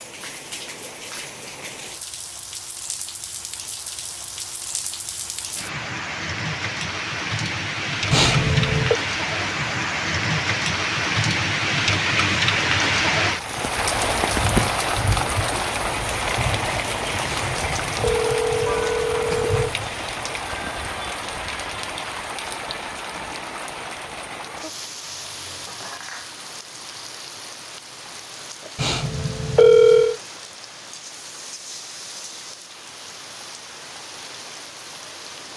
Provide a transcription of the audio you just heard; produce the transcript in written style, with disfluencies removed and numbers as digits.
(no speech)